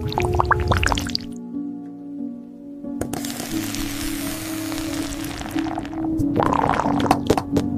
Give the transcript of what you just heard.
(no speech)